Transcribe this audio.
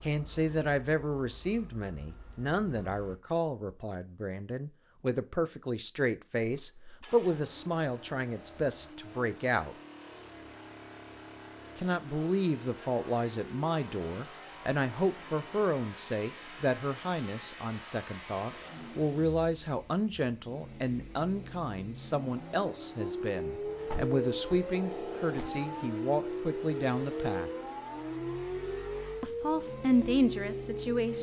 Can't say that I've ever received many. None that I recall, replied Brandon, with a perfectly straight face, but with a smile trying its best to break out. Cannot believe the fault lies at my door, and I hope for her own sake that Her Highness, on second thought, will realize how ungentle and unkind someone else has been, and with a sweeping courtesy he walked quickly down the path. A false and dangerous situation.